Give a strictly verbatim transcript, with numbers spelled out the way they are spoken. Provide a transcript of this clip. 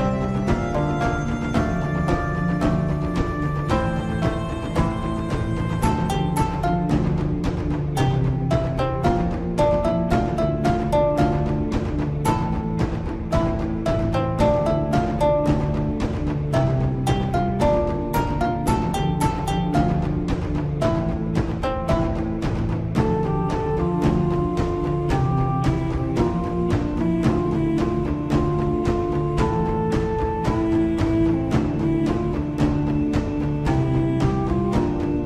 (no speech)